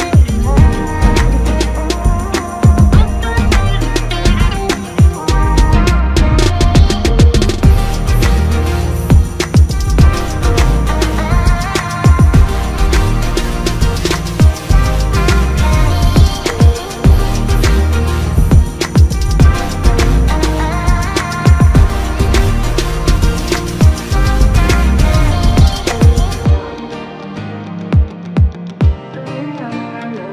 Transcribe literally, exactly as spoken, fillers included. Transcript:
(no speech)